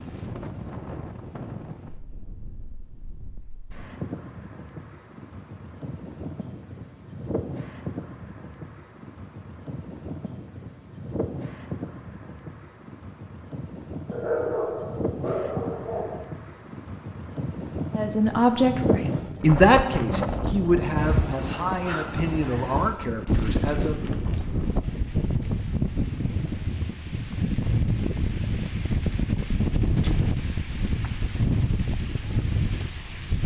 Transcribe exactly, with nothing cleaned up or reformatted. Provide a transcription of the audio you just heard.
As an object, right? In that case, he would have as high an opinion of our characters as of.